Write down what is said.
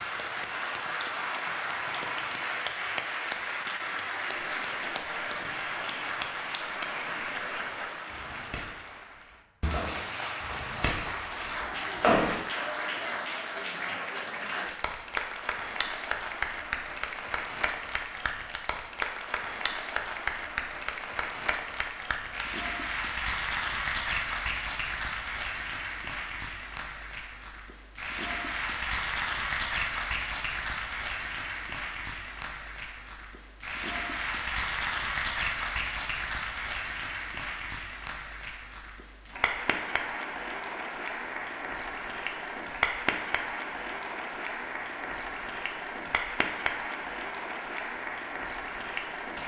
(no speech)